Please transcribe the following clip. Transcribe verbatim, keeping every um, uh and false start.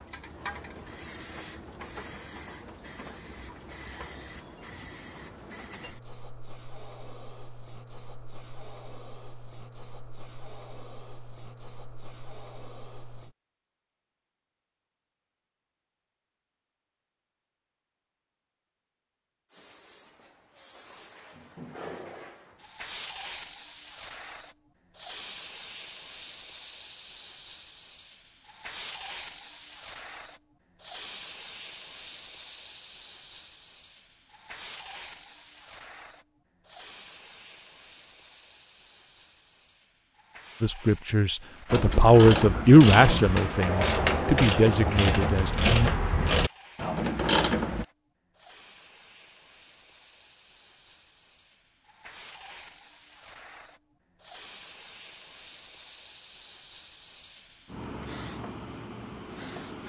The scriptures for the powers of irrational things to be designated as